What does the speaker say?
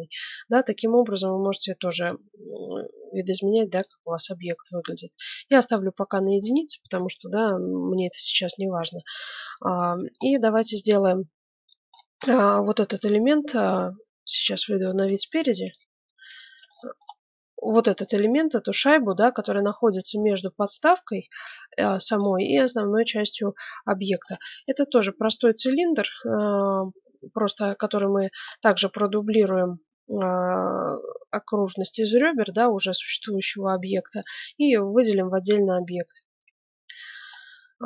Да, таким образом вы можете тоже видоизменять, да, как у вас объект выглядит. Я оставлю пока на единице, потому что, да, мне это сейчас не важно. И давайте сделаем вот этот элемент. Сейчас выйду на вид спереди. Вот этот элемент, эту шайбу, да, которая находится между подставкой самой и основной частью объекта. Это тоже простой цилиндр, просто который мы также продублируем окружность из ребер, да, уже существующего объекта, и выделим в отдельный объект.